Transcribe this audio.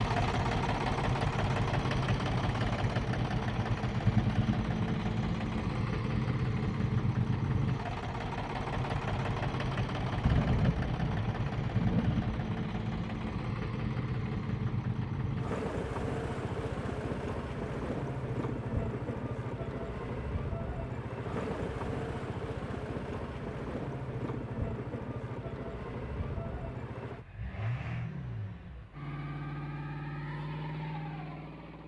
(no speech)